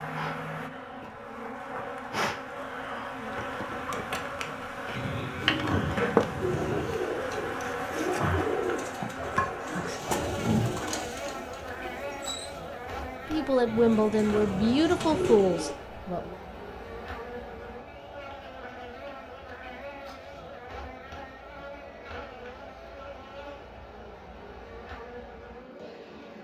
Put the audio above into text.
People at Wimbledon were beautiful fools. Well,